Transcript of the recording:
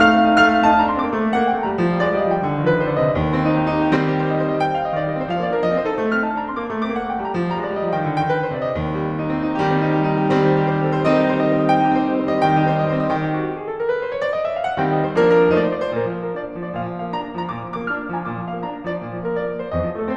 (no speech)